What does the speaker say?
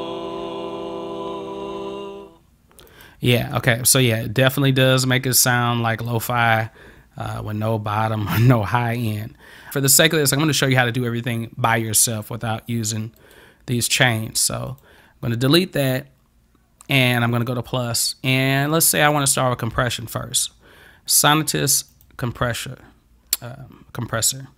Yeah, okay, so yeah, it definitely does make it sound like lo-fi with no bottom or no high end. For the sake of this, I'm going to show you how to do everything by yourself without using these chains. So I'm going to delete that, and I'm going to go to plus, and let's say I want to start with compression first. Sonitus compressor.